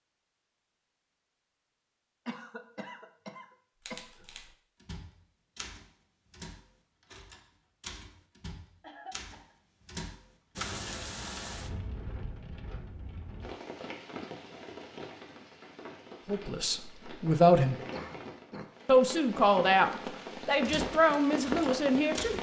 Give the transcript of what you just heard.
Hopeless without him. So Sue called out, "They've just thrown Miss Lewis in here too."